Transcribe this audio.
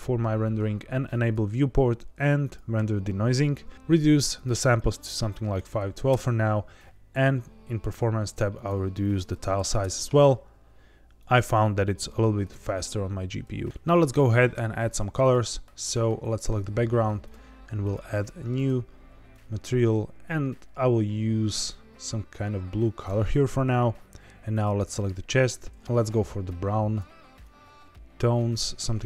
for my rendering and enable viewport and render denoising. Reduce the samples to something like 512 for now, and in performance tab I'll reduce the tile size as well. I found that it's a little bit faster on my GPU. Now let's go ahead and add some colors. So let's select the background and we'll add a new material, and I will use some kind of blue color here for now. And now let's select the chest and let's go for the brown tones, something